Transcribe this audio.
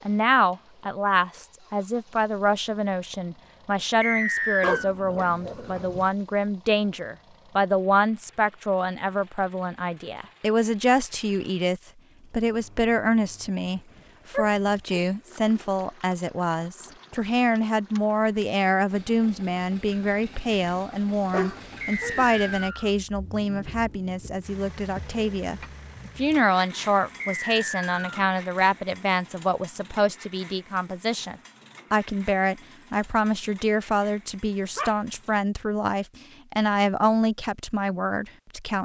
And now, at last, as if by the rush of an ocean, my shuddering spirit is overwhelmed by the one grim danger, by the one spectral and ever prevalent idea. It was a jest to you, Edith, but it was bitter earnest to me, for I loved you, sinful as it was. Treherne had more the air of a doomed man, being very pale and worn, in spite of an occasional gleam of happiness as he looked at Octavia. The funeral, in short, was hastened on account of the rapid advance of what was supposed to be decomposition. I can bear it. I promised your dear father to be your staunch friend through life, and I have only kept my word. Count